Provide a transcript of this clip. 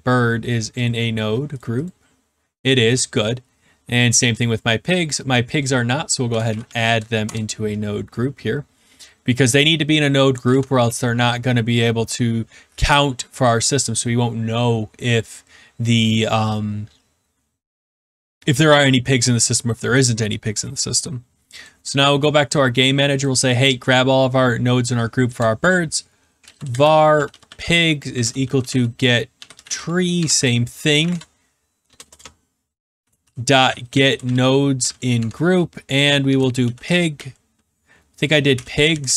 bird is in a node group. It is, good. And same thing with my pigs. My pigs are not, so we'll go ahead and add them into a node group here, because they need to be in a node group or else they're not going to be able to count for our system. So we won't know if the if there are any pigs in the system or if there isn't any pigs in the system. So now we'll go back to our game manager. We'll say, hey, grab all of our nodes in our group for our birds. Var pigs is equal to get tree, same thing. Dot get nodes in group, and we will do pig. I think I did pigs